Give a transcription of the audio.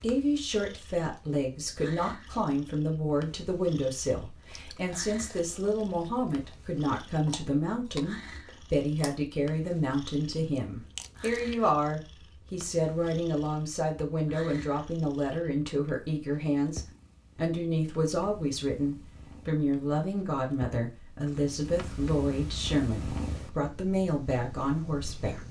Davey's short, fat legs could not climb from the ward to the windowsill, and since this little Mohammed could not come to the mountain, Betty had to carry the mountain to him. "Here you are," he said, riding alongside the window and dropping the letter into her eager hands. Underneath was always written, "From your loving godmother, Elizabeth Lloyd Sherman." Brought the mail back on horseback.